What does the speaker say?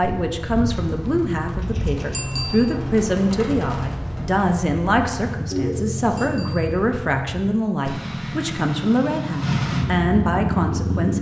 light which comes from the blue half of the paper through the prism to the eye does, in like circumstances, suffer a greater refraction than the light which comes from the red half, and by consequence